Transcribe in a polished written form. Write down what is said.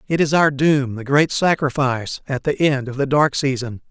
It is our doom, the great sacrifice at the end of the dark season.